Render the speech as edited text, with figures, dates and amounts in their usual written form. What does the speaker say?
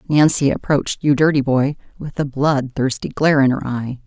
Nancy approached You Dirty Boy with a bloodthirsty glare in her eye.